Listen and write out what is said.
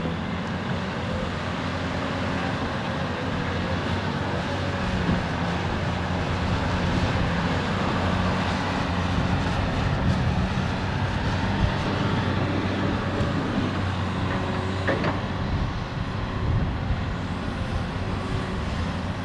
(no speech)